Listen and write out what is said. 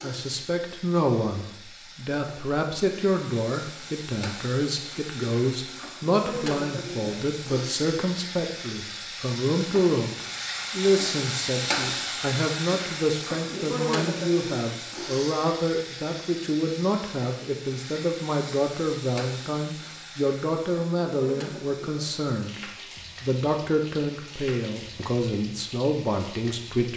I suspect no one. Death raps at your door, it enters, it goes, not blindfolded, but circumspectly, from room to room. Listen, said he, I have not the strength of mind you have, or rather that which you would not have if instead of my daughter Valentine, your daughter Madeline were concerned. The doctor turned pale. Cousin Snow Bunting twitched